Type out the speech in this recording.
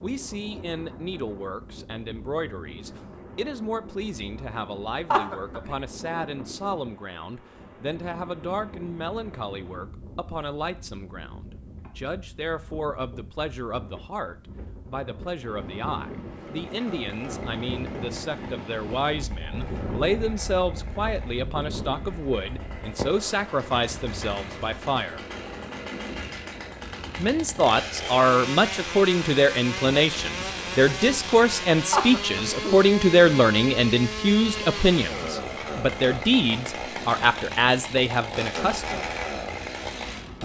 We see in needleworks and embroideries, it is more pleasing to have a lively work upon a sad and solemn ground than to have a dark and melancholy work upon a lightsome ground. Judge therefore of the pleasure of the heart by the pleasure of the eye. The Indians, I mean the sect of their wise men, lay themselves quietly upon a stock of wood, and so sacrifice themselves by fire. Men's thoughts are much according to their inclination, their discourse and speeches according to their learning and infused opinions, but their deeds are after as they have been accustomed.